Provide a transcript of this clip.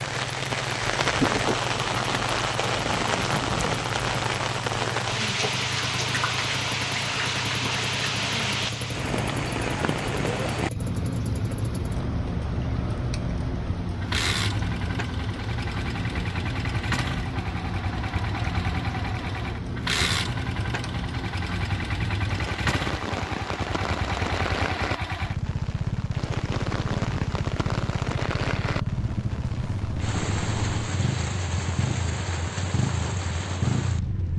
(no speech)